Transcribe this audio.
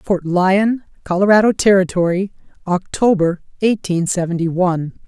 Fort Lyon, Colorado Territory, October 1871.